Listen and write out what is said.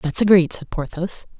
"That's agreed," said Porthos.